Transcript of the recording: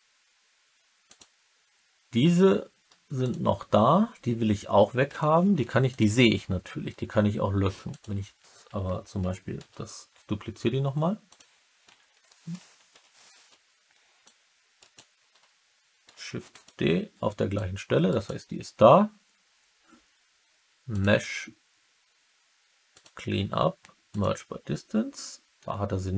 Diese sind noch da, die will ich auch weghaben. Die sehe ich natürlich, die kann ich auch löschen. Wenn ich aber zum Beispiel ich dupliziere die nochmal. Shift D auf der gleichen Stelle, das heißt, die ist da. Mesh Cleanup, Merge by Distance. Da hat er sie